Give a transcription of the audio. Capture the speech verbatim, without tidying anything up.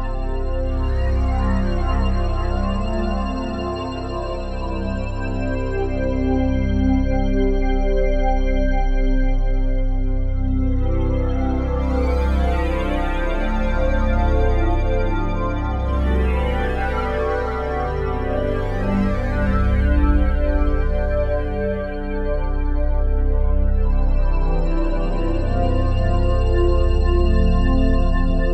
(no speech)